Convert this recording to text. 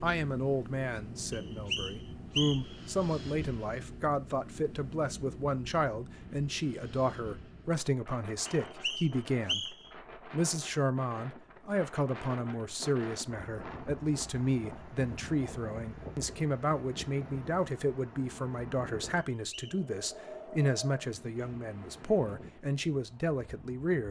"I am an old man," said Melbury, "whom, somewhat late in life, God thought fit to bless with one child, and she a daughter." Resting upon his stick, he began, "Mrs. Charman, I have called upon a more serious matter, at least to me, than tree-throwing. This came about which made me doubt if it would be for my daughter's happiness to do this, inasmuch as the young man was poor, and she was delicately reared.